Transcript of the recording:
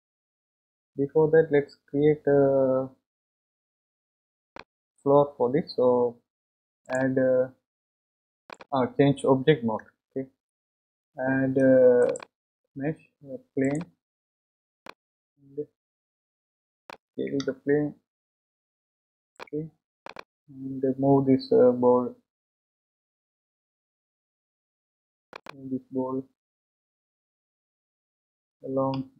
Before that, let's create a floor for this. So add change object mode. Okay, add mesh plane, and scale the plane. Okay, and move this ball. Move this ball along